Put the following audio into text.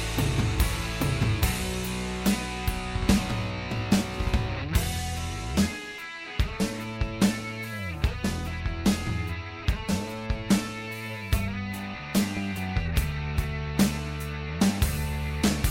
(no speech)